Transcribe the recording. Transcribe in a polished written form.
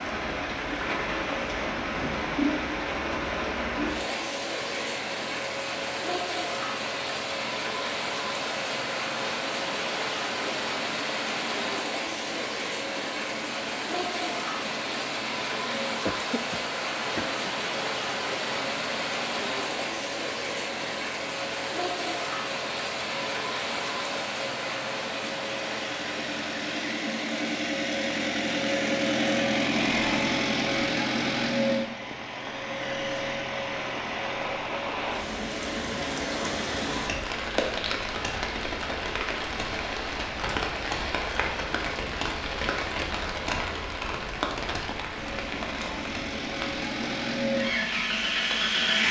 (no speech)